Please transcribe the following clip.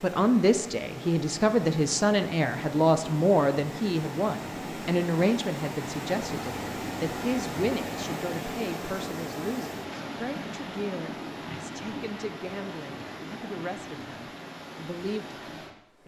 But on this day he had discovered that his son and heir had lost more than he had won, and an arrangement had been suggested to him that his winnings should go to pay Percival's losing. Frank Tregear, as taken to gambling like the rest of them, believed